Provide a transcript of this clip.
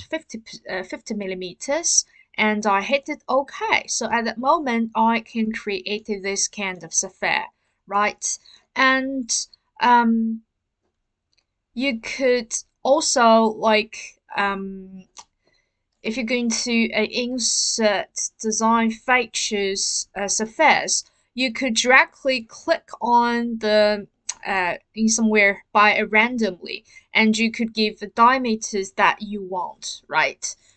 50 millimeters, and I hit it OK. So at that moment, I can create this kind of sphere, right? And you could also like if you're going to insert design features spheres, you could directly click on the in somewhere by randomly, and you could give the diameters that you want, right?